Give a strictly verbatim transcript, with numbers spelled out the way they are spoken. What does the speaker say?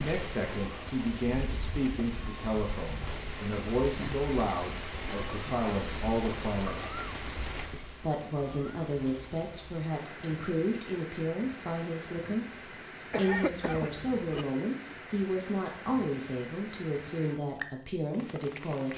Next second he began to speak into the telephone in a voice so loud as to silence all the planet. But was in other respects perhaps improved in appearance by his liquor. In his more sober moments he was not always able to assume that appearance of equality